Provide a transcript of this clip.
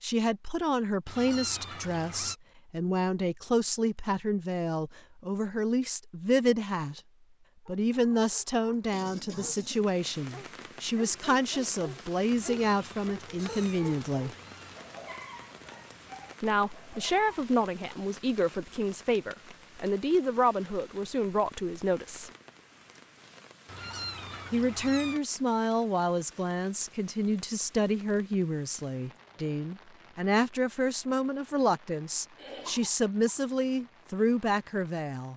She had put on her plainest dress and wound a closely patterned veil over her least vivid hat, but even thus toned down to the situation she was conscious of blazing out from it inconveniently. Now, the Sheriff of Nottingham was eager for the King's favour, and the deeds of Robin Hood were soon brought to his notice. He returned her smile while his glance continued to study her humorously, and after a first moment of reluctance, she submissively threw back her veil.